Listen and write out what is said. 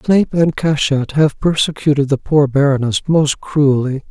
Snape and Cashette have persecuted the poor Baroness most cruelly.